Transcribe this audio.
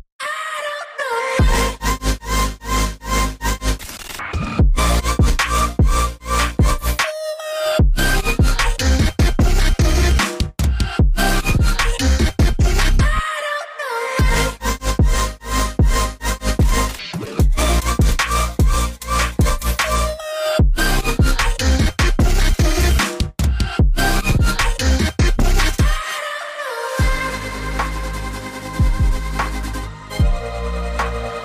(no speech)